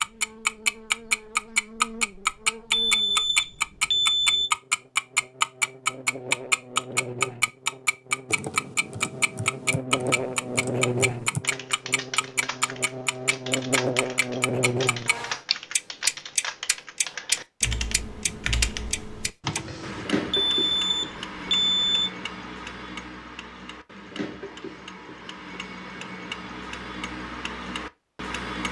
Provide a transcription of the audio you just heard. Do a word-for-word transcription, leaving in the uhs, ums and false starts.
(no speech)